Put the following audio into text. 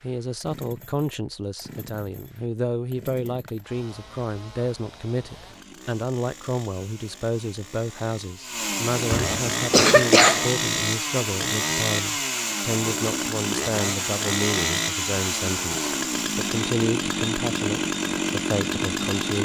He is a subtle, conscienceless Italian, who, though he very likely dreams of crime, dares not commit it. And unlike Cromwell, who disposes of both houses, Mazarin has had to be important in his struggle with Parliament, tended not to understand the double meaning of his own sentence, but continued to compassionate the fate of conscientious